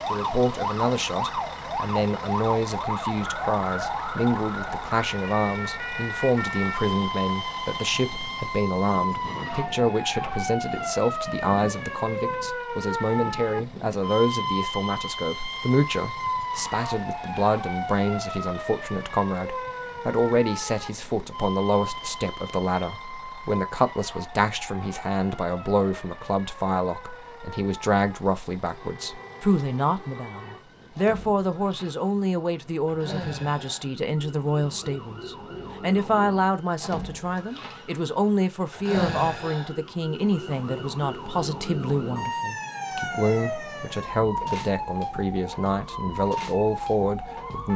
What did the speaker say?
the report of another shot, and then a noise of confused cries, mingled with the clashing of arms, informed the imprisoned men that the ship had been alarmed. The picture which had presented itself to the eyes of the convicts was as momentary as are those of the thaumatoscope. The Moocher, spattered with the blood and brains of his unfortunate comrade, had already set his foot upon the lowest step of the ladder, when the cutlass was dashed from his hand by a blow from a clubbed firelock, and he was dragged roughly backwards. "Truly not, madame. Therefore the horses only await the orders of His Majesty to enter the royal stables, and if I allowed myself to try them, it was only for fear of offering to the king anything that was not positively wonderful." The gloom which had held the deck on the previous night enveloped all forward with